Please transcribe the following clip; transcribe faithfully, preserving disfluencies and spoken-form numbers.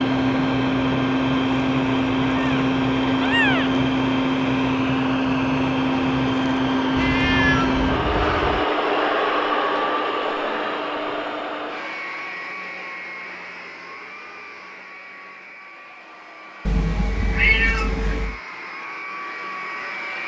(no speech)